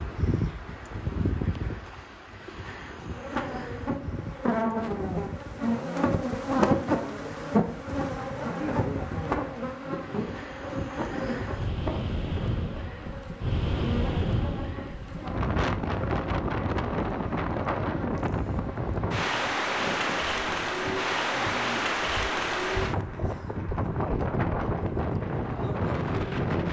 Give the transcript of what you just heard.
(no speech)